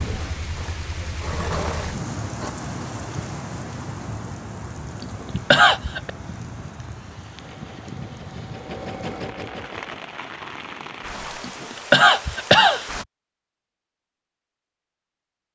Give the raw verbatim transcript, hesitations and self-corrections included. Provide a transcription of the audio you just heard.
(no speech)